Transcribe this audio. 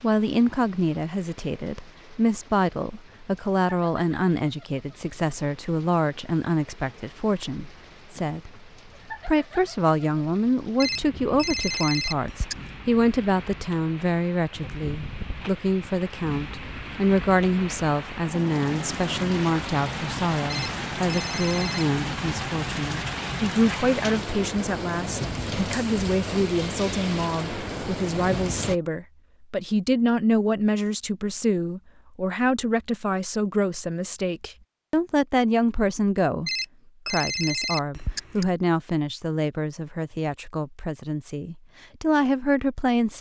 While the incognita hesitated, Miss Bydel, a collateral and uneducated successor to a large and unexpected fortune, said, "Pray, first of all, young woman, what took you over to foreign parts?" He went about the town very wretchedly, looking for the Count, and regarding himself as a man specially marked out for sorrow by the cruel hand of misfortune. He grew quite out of patience at last, and cut his way through the insulting mob with his rival's saber. But he did not know what measures to pursue, or how to rectify so gross a mistake. "Don't let that young person go," cried Miss Arbe, who had now finished the labors of her theatrical presidency, "till I have heard her play and